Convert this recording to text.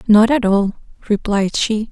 "Not at all," replied she.